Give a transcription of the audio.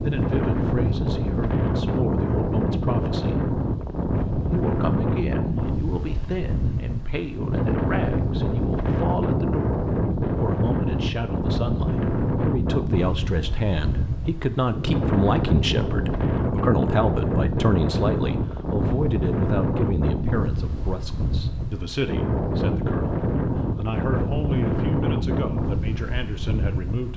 Then in vivid phrases he heard once more the old woman's prophecy: "You will come again, and you will be thin and pale and in rags, and you will fall at the door." For a moment it shadowed the sunlight. Harry took the outstretched hand. He could not keep from liking Shepard, but Colonel Talbot, by turning slightly, avoided it without giving the appearance of brusqueness. "To the city," said the colonel. "Then I heard only a few minutes ago that Major Anderson had removed